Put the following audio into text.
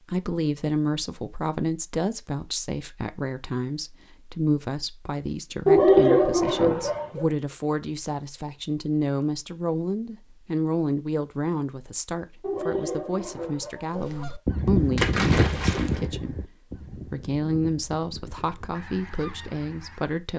I believe that a merciful providence does vouchsafe at rare times to move us by these direct interpositions. Would it afford you satisfaction to know, Mr. Roland?" And Roland wheeled round with a start, for it was the voice of Mr. Galloway. Only the Pennycuick's in the kitchen, regaling themselves with hot coffee, poached eggs, buttered